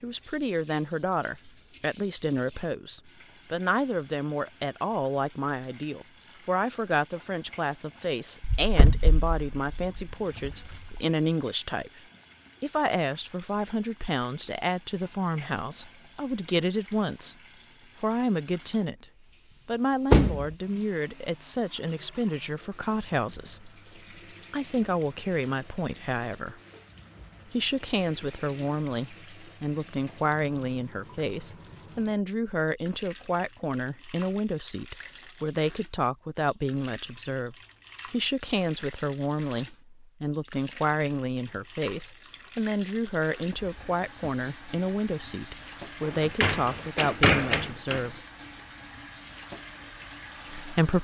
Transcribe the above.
She was prettier than her daughter, at least in repose, but neither of them were at all like my ideal, for I forgot the French class of face and embodied my fancy portraits in an English type. If I asked for £500 to add to the farmhouse, I would get it at once, for I am a good tenant, but my landlord demurred at such an expenditure for cot houses. I think I will carry my point, however. He shook hands with her warmly, and looked inquiringly in her face, and then drew her into a quiet corner in a window seat, where they could talk without being much observed. He shook hands with her warmly, and looked inquiringly in her face, and then drew her into a quiet corner in a window seat, where they could talk without being much observed. And